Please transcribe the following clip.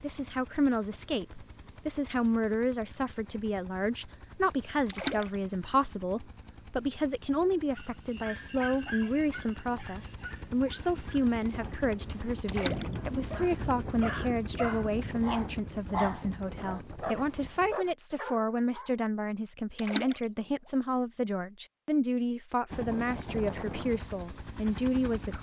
This is how criminals escape. This is how murderers are suffered to be at large, not because discovery is impossible, but because it can only be effected by a slow and wearisome process in which so few men have courage to persevere. It was 3 o'clock when the carriage drove away from the entrance of the Dolphin Hotel. It wanted 5 minutes to 4 when Mr. Dunbar and his companion entered the handsome hall of the George. Even Duty fought for the mastery of her pure soul, and duty was the